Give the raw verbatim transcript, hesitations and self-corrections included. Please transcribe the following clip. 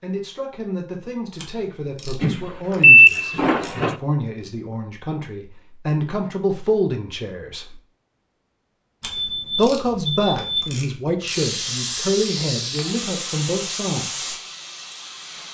and it struck him that the things to take for that purpose were oranges (California is the orange country) and comfortable folding chairs. Dólokhov's back and his white shirt and his curly head were lit up from both sides.